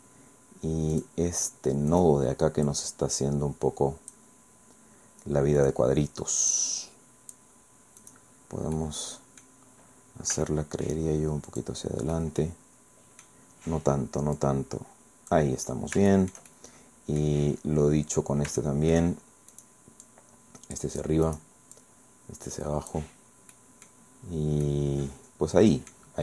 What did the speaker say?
y este nodo de acá que nos está haciendo un poco la vida de cuadritos. Podemos hacerla, creería yo, un poquito hacia adelante. No tanto, no tanto. Ahí estamos bien. Y lo dicho con este también. Este hacia arriba, este hacia abajo. Y pues ahí